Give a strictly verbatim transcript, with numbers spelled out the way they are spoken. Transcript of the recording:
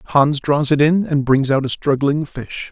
Hans draws it in and brings out a struggling fish.